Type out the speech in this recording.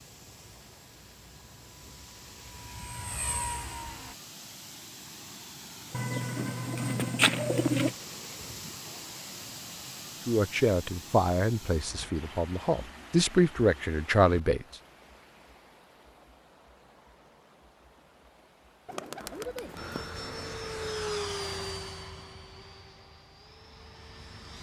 Drew a chair to the fire and placed his feet upon the hob. This brief direction to Charlie Bates.